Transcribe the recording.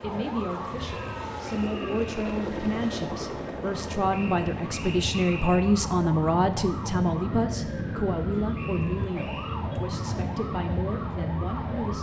It may be artificial. Some old war-trailed Comanches first trodden by their expeditionary parties on the maraud to Tamaulipas, Coahuila, or Nuevo Leon, was suspected by more than 100